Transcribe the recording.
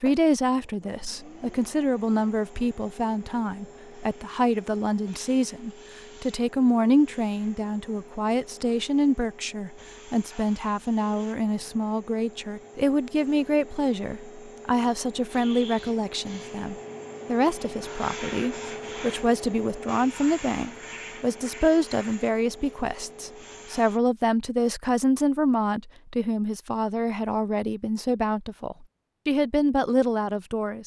3 days after this, a considerable number of people found time, at the height of the London season, to take a morning train down to a quiet station in Berkshire and spend half an hour in a small grey church. It would give me great pleasure. I have such a friendly recollection of them. The rest of his property, which was to be withdrawn from the bank, was disposed of in various bequests, several of them to those cousins in Vermont to whom his father had already been so bountiful. She had been but little out of doors,